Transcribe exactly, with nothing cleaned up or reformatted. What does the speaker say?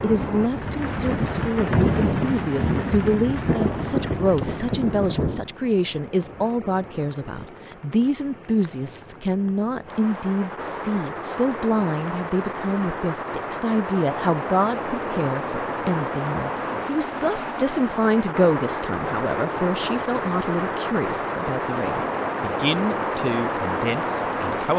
It is left to a certain school of Greek enthusiasts who believe that such growth, such embellishment, such creation is all God cares about. These enthusiasts cannot indeed see, so blind have they become with their fixed idea how God could care for anything else. He was thus disinclined to go this time, however, for she felt not a little curious about the ring. Begin to condense and co